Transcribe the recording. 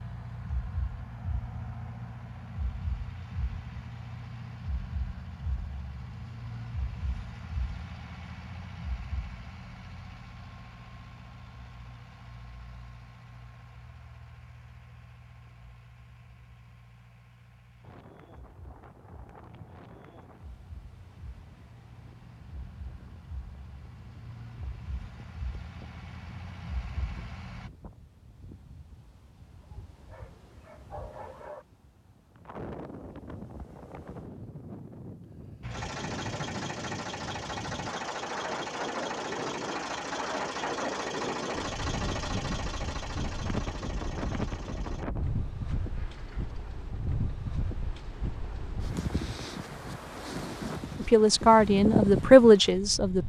Guardian of the privileges of the